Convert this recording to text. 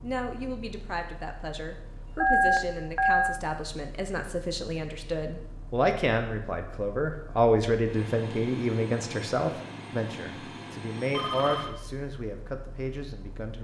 Now, you will be deprived of that pleasure. Her position in the Count's establishment is not sufficiently understood. Well, I can, replied Clover, always ready to defend Katie even against herself. Venture. To be made ours as soon as we have cut the pages and begun to